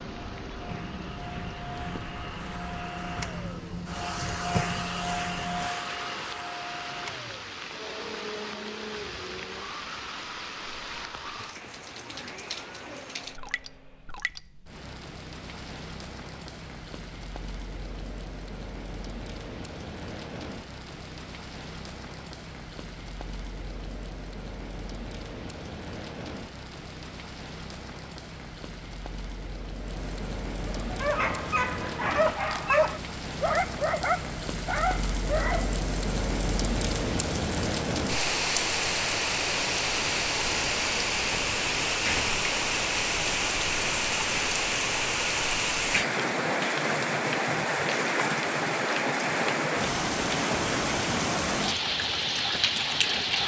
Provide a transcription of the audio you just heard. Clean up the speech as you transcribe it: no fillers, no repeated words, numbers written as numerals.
(no speech)